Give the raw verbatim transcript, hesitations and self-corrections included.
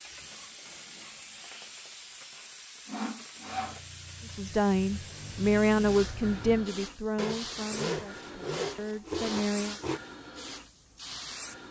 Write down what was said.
Missus Dane, Mariana was condemned to be thrown from the breastplate. Said Mariana.